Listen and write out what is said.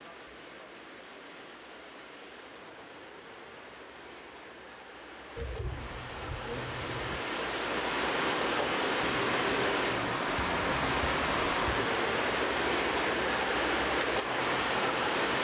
(no speech)